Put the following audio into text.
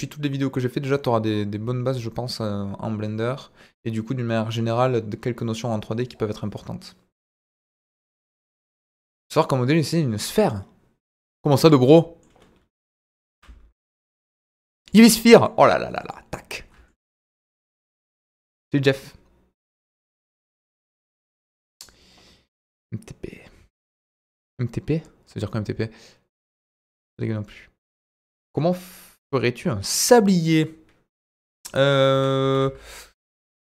toutes les vidéos que j'ai fait, déjà tu auras des bonnes bases je pense en Blender, et du coup d'une manière générale quelques notions en 3D qui peuvent être importantes. Savoir qu'un modèle c'est une sphère. Comment ça de gros? Il est sphère. Oh là là là là, tac. C'est Jeff. MTP. MTP? Ça veut dire quoi MTP? Non plus. Comment ferais-tu un sablier?